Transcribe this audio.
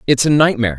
It's a nightmare.